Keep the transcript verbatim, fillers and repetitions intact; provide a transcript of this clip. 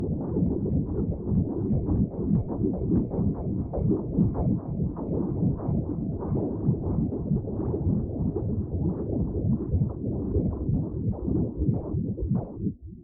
(no speech)